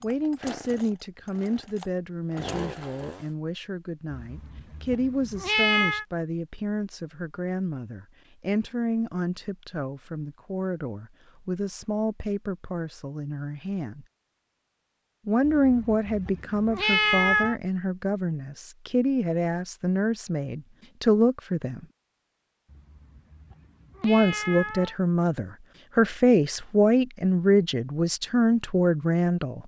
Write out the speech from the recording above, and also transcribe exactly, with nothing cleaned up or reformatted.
Waiting for Sydney to come into the bedroom as usual and wish her good night, Kitty was astonished by the appearance of her grandmother, entering on tiptoe from the corridor with a small paper parcel in her hand. Wondering what had become of her father and her governess, Kitty had asked the nursemaid to look for them. Once looked at her mother. Her face, white and rigid, was turned toward Randall.